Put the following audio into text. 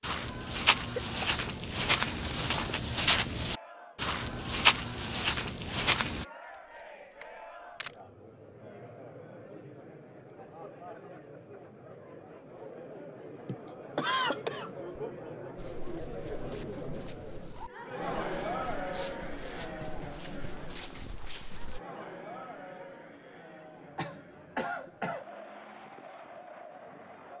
(no speech)